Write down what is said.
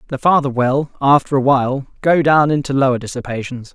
The father will, after a while, go down into lower dissipations.